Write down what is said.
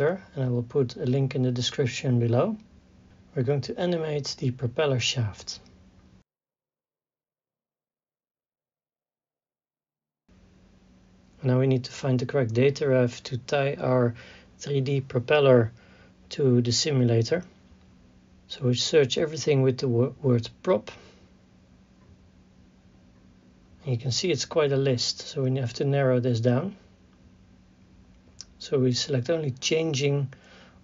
and I will put a link in the description below. We're going to animate the propeller shaft. Now we need to find the correct data ref to tie our 3D propeller to the simulator. So we search everything with the word prop. And you can see it's quite a list, so we have to narrow this down. So we select only changing